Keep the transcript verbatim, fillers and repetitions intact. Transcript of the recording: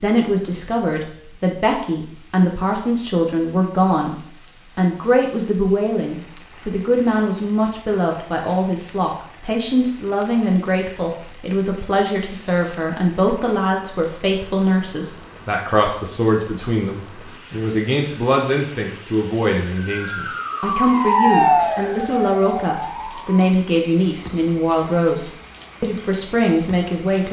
Then it was discovered that Becky and the parson's children were gone, and great was the bewailing, for the good man was much beloved by all his flock. Patient, loving, and grateful, it was a pleasure to serve her, and both the lads were faithful nurses. That crossed the swords between them. It was against Blood's instincts to avoid an engagement. I come for you, and little La Roca, the name he gave Eunice, meaning wild rose, waited for spring to make his way to